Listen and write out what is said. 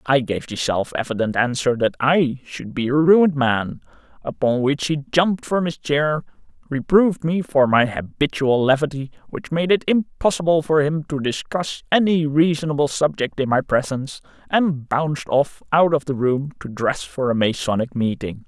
I gave the self-evident answer that I should be a ruined man, upon which he jumped from his chair, reproved me for my habitual levity, which made it impossible for him to discuss any reasonable subject in my presence, and bounced off out of the room to dress for a Masonic meeting.